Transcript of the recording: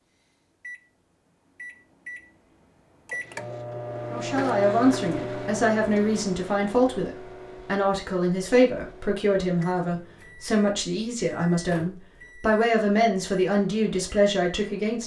How shall I of answering it, as I have no reason to find fault with it? An article in his favour procured him, however, so much the easier, I must own, by way of amends for the undue displeasure I took against